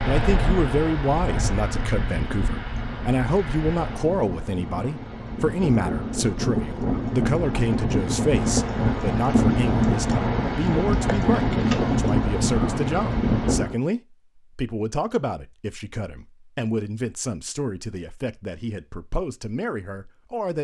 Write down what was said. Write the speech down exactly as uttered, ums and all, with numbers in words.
And I think you were very wise not to cut Vancouver. And I hope you will not quarrel with anybody, for any matter so trivial. The color came to Joe's face, but not for anger this time. Be more to be blank, which might be of service to John. Secondly, people would talk about it if she cut him, and would invent some story to the effect that he had proposed to marry her, or that